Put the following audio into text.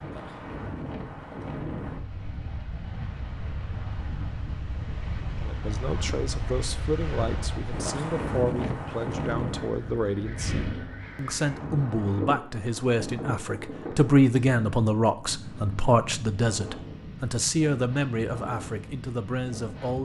There's no trace of those footing lights we have seen before we have plunged down toward the radiance. Sent Umbul back to his waste in Afric to breathe again upon the rocks and parch the desert, and to sear the memory of Afric into the brains of all